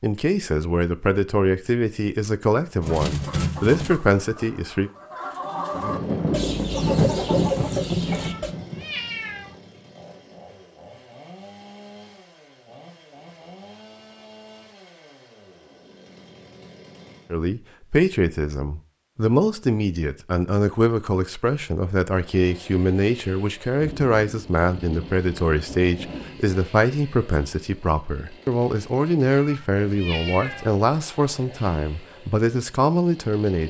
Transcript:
In cases where the predatory activity is a collective one, this propensity is patriotism, the most immediate and unequivocal expression of that archaic human nature which characterizes man in the predatory stage is the fighting propensity proper. The interval is ordinarily fairly well marked and lasts for some time, but it is commonly terminated